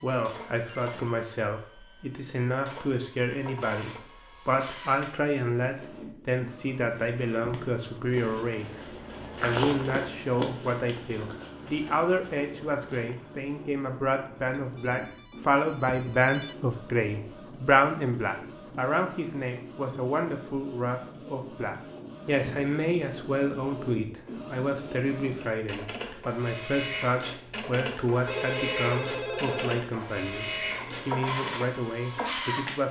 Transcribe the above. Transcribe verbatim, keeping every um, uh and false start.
Well, I thought to myself, it is enough to scare anybody, but I'll try and let them see that I belong to a superior race, and will not show what I feel. The outer edge was gray, then came a broad band of black, followed by bands of gray, brown and black. Around his neck was a wonderful ruff of black. Yes, I may as well own to it. I was terribly frightened, but my first thought was to what had become of my companion. He knew right away that it was